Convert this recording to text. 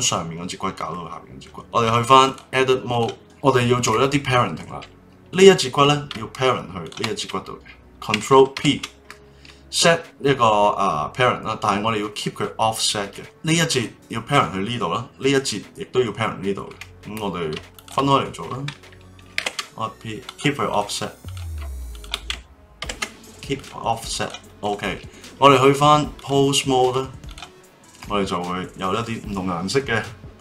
上面嗰支骨搞到下面嗰支骨。我哋去翻 Edit Mode， 我哋要做一啲 parenting 啦。呢一節骨咧要 parent 去呢一節骨度嘅 ，Control P set 一個parent 啦，但係我哋要 keep 佢 offset 嘅。呢一節要 parent 去呢度啦，呢一節亦都要 parent 呢度嘅。咁我哋分開嚟做啦。Alt P keep 佢 offset，keep offset。OK， 我哋去翻 Pose Mode 咧，我哋就會有一啲唔同顏色嘅